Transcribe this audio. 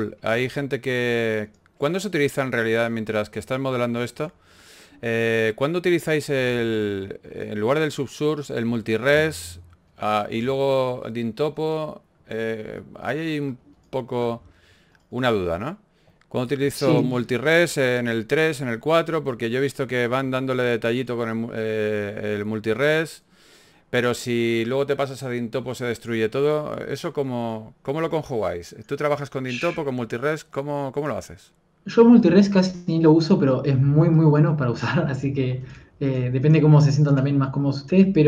Hay gente que... ¿Cuándo se utiliza en realidad, mientras que estás modelando esto? ¿Cuándo utilizáis en lugar del subsource, el multires y luego Dintopo? Hay un poco una duda, ¿no? Cuando utilizo multires en el 3, en el 4, porque yo he visto que van dándole detallito con el multires, pero si luego te pasas a Dintopo se destruye todo. ¿Eso cómo lo conjugáis? ¿Tú trabajas con Dintopo, con multires? ¿Cómo lo haces? Yo multires casi ni lo uso, pero es muy bueno para usar, así que depende cómo se sientan también más cómodos ustedes, pero